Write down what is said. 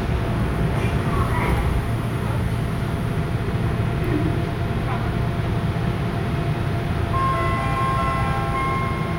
(no speech)